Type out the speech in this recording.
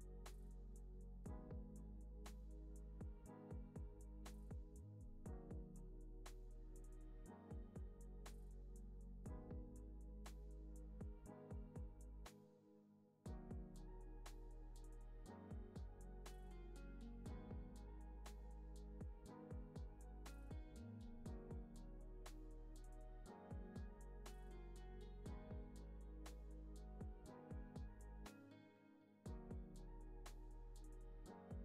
(no speech)